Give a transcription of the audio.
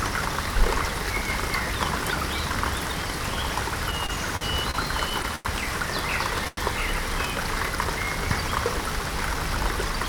(no speech)